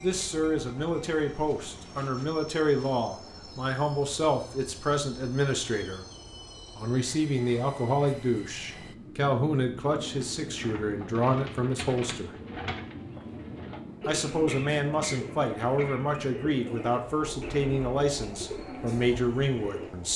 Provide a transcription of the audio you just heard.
This, sir, is a military post under military law. My humble self, its present administrator. On receiving the alcoholic douche, Calhoun had clutched his 6-shooter and drawn it from his holster. I suppose a man mustn't fight, however much aggrieved, without first obtaining a license from Major Ringwood.